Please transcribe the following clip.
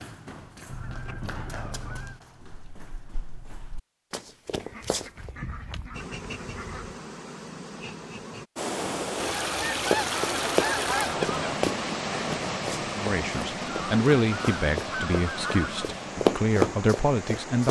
And really, he begged to be excused, clear of their politics and